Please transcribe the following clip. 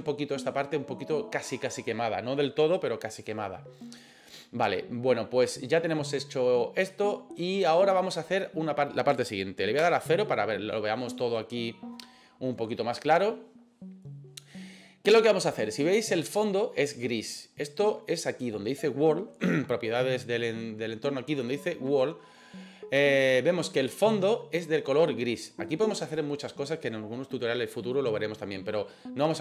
un poquito esta parte, un poquito casi quemada, no del todo, pero casi quemada. Vale, bueno, pues ya tenemos hecho esto y ahora vamos a hacer la parte siguiente. Le voy a dar a 0 para lo veamos todo aquí un poquito más claro. ¿Qué es lo que vamos a hacer? Si veis, el fondo es gris. Esto es aquí donde dice World, propiedades del entorno, aquí donde dice World. Vemos que el fondo es del color gris. Aquí podemos hacer muchas cosas que en algunos tutoriales futuros lo veremos también, pero no vamos